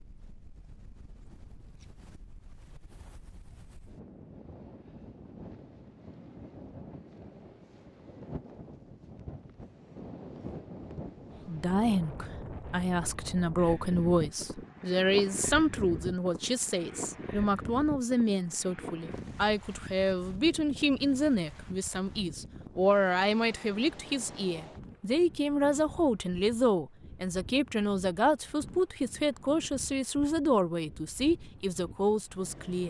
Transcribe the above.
Dying? I asked in a broken voice. There is some truth in what she says, remarked one of the men thoughtfully. I could have beaten him in the neck with some ease, or I might have licked his ear. They came rather haltingly though, and the captain of the guards first put his head cautiously through the doorway to see if the coast was clear.